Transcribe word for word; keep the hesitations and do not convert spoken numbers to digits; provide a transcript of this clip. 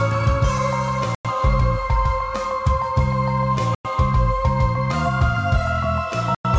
(no speech)